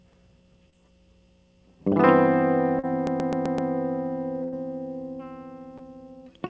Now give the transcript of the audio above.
(no speech)